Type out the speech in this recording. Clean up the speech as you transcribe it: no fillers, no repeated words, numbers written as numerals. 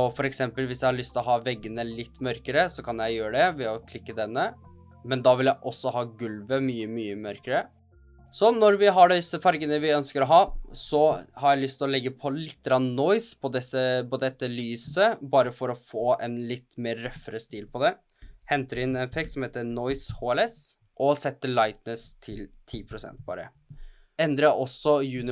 Og for eksempel hvis jeg har lyst til å ha veggene litt mørkere, så kan jeg gjøre det ved å klikke denne. Men da vil jeg også ha gulvet mye mørkere. Så når vi har disse fargene vi ønsker å ha, så har jeg lyst til å legge på litt noise på dette lyset, bare for å få en litt mer røffere stil på det. Henter inn en effekt som heter Noise HLS, og setter lightness til 10% bare. Endrer også